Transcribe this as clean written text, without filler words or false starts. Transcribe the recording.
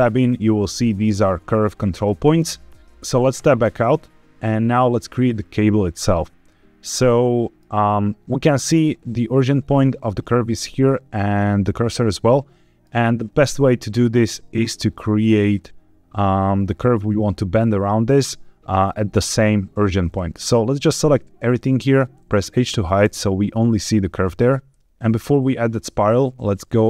tabbing, you will see these are curve control points. So let's tab back out, and now let's create the cable itself. So we can see the origin point of the curve is here and the cursor as well. And the best way to do this is to create the curve we want to bend around this at the same origin point. So let's just select everything here, press H to hide so we only see the curve there. And before we add that spiral, let's go